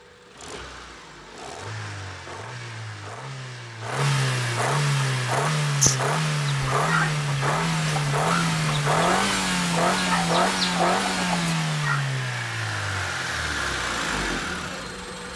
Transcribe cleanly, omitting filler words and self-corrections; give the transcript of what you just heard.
(no speech)